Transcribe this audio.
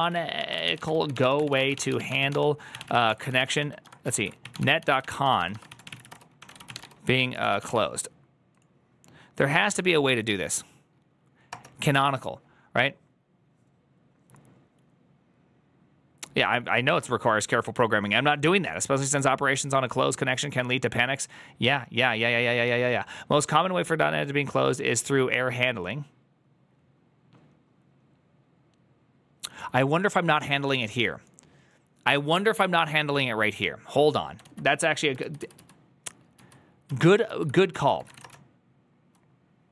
go way to handle connection. Let's see, net.con being closed. There has to be a way to do this. Canonical, right? Yeah, I know it requires careful programming. I'm not doing that, especially since operations on a closed connection can lead to panics. Yeah. Most common way for .NET to be closed is through error handling. I wonder if I'm not handling it here. I wonder if I'm not handling it right here. Hold on. That's actually a good call.